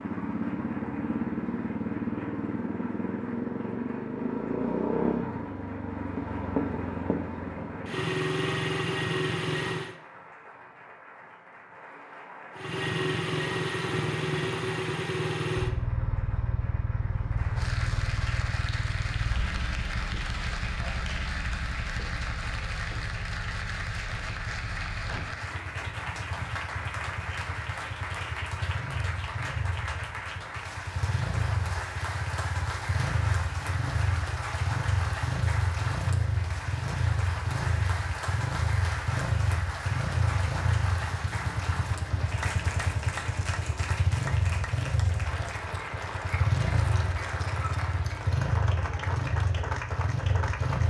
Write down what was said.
(no speech)